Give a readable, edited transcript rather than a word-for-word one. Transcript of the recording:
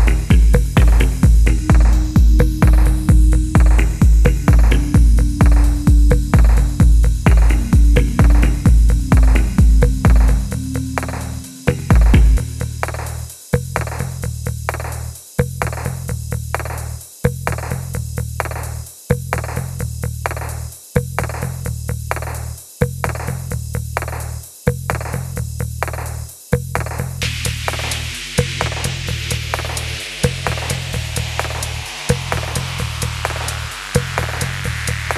(no speech)